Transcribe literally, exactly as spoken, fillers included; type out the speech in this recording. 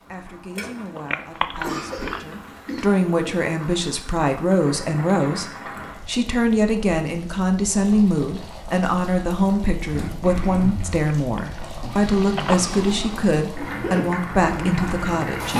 After gazing a while at the palace picture, during which her ambitious pride rose and rose, she turned yet again in condescending mood and honored the home picture with one stare more, tried to look as good as she could, and walked back into the cottage.